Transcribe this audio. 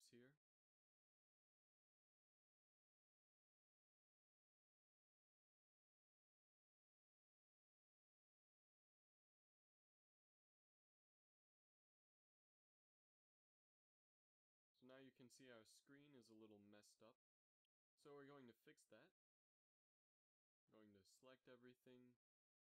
maps here. So now you can see our screen is a little messed up. So we're going to fix that. I'm going to select everything,